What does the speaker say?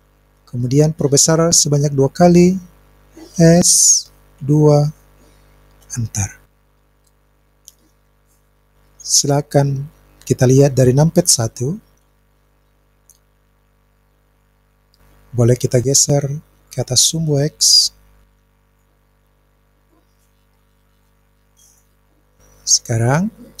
Kemudian perbesar sebanyak 2 kali S2 antar. Silakan kita lihat dari numpad 1. Boleh kita geser ke atas sumbu X. Sekarang